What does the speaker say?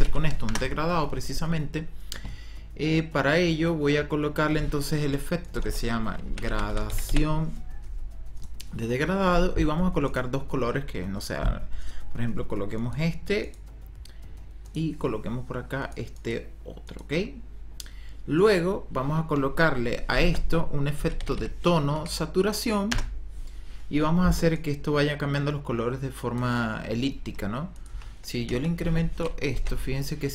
hacer con esto un degradado precisamente. Para ello voy a colocarle entonces el efecto que se llama gradación de degradado, y vamos a colocar dos colores que no sea, por ejemplo, coloquemos este y coloquemos por acá este otro, ¿ok? Luego vamos a colocarle a esto un efecto de tono saturación y vamos a hacer que esto vaya cambiando los colores de forma elíptica, ¿no? Si yo le incremento esto, fíjense que